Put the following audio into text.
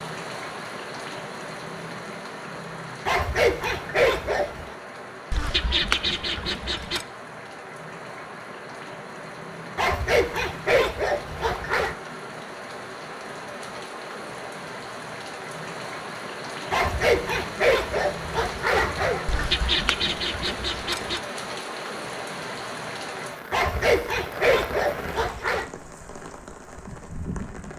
(no speech)